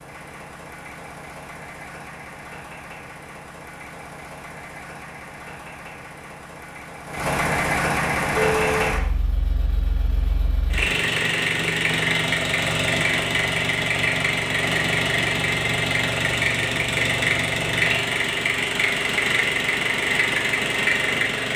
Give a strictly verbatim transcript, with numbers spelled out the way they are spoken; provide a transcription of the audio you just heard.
(no speech)